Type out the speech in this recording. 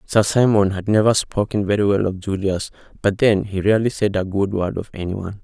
Sir Simon had never spoken very well of Julius, but then he rarely said a good word of anyone.